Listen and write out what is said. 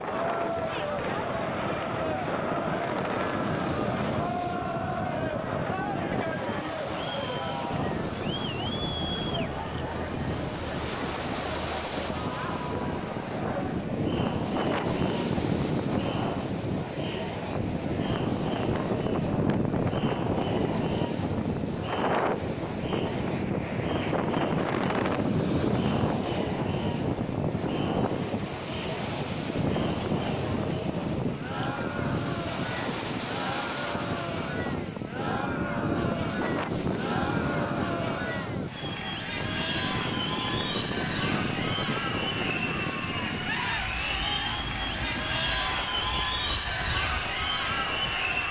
(no speech)